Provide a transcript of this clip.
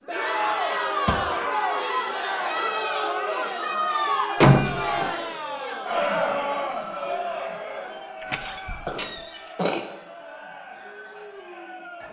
(no speech)